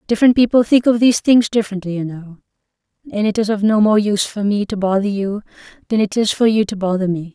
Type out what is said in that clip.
Different people think of these things differently, you know. And it is of no more use for me to bother you than it is for you to bother me.